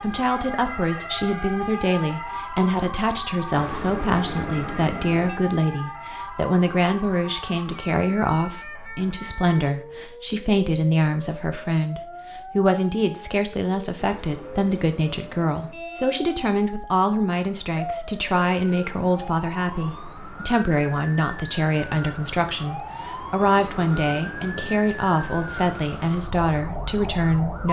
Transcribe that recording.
From childhood upwards she had been with her daily, and had attached herself so passionately to that dear good lady, that when the grand barouche came to carry her off into splendour, she fainted in the arms of her friend, who was indeed scarcely less affected than the good-natured girl. So she determined with all her might and strength to try and make her old father happy. The temporary one, not the chariot under construction, arrived one day and carried off old Sedley and his daughter to return no